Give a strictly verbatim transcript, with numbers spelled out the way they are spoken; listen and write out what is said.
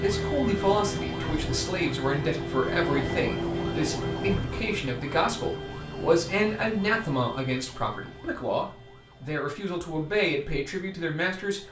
This holy philosophy, to which the slaves were indebted for everything, this inculcation of the gospel, was an anathema against property. Their refusal to obey and pay tribute to their masters